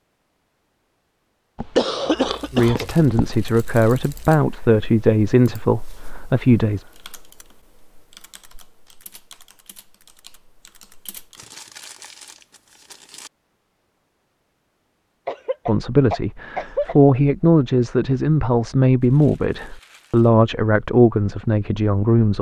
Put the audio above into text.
Has tendency to recur at about 30 days interval, a few days. Responsibility, for he acknowledges that his impulse may be morbid. The large erect organs of naked young grooms